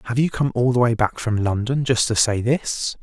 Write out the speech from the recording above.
Have you come all the way back from London just to say this?